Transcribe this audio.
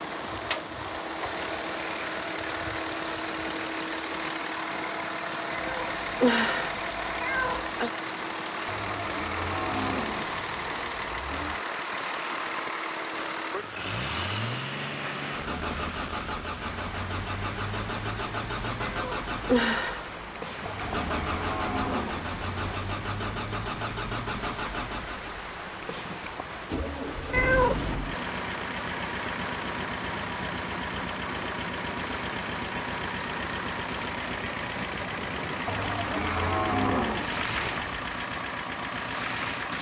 (no speech)